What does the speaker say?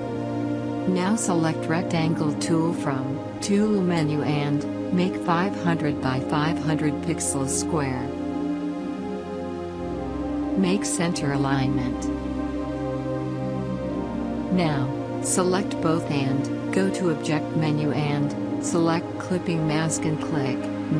Now select Rectangle tool from Tool menu and make 500 by 500 pixels square. Make center alignment. Now, select both and go to Object menu and select Clipping Mask and click